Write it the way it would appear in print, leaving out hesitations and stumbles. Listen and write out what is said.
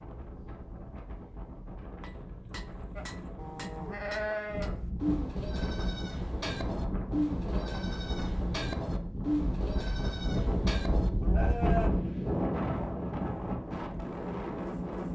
(no speech)